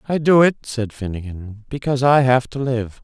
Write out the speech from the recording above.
"I do it," said Finnegan, "because I have to live."